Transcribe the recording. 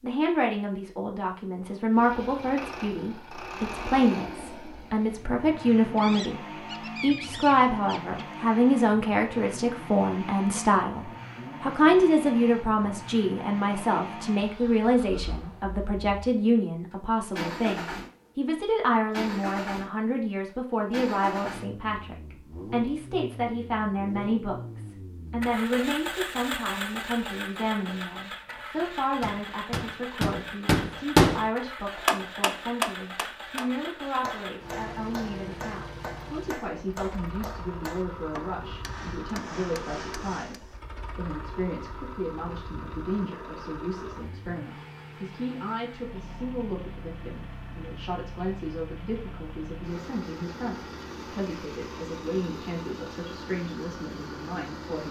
The handwriting of these old documents is remarkable for its beauty, its plainness, and its perfect uniformity, each scribe, however, having his own characteristic form and style. How kind it is of you to promise G and myself to make the realization of the projected union a possible thing. He visited Ireland more than 100 years before the arrival of St. Patrick, and he states that he found there many books, and that he remained for some time in the country examining them. So far that, as Epicus records the existence of Irish books in the 4th century, he merely corroborates our own native account. Once or twice he felt induced to give the order for a rush, and to attempt to do it by surprise, but his experience quickly admonished him of the danger of so useless an experiment. His keen eye took a single look at the victim, and it shot its glances over the difficulties of the ascent in his front, hesitated, as if weighing the chances of such a strange enlistment in his mind before he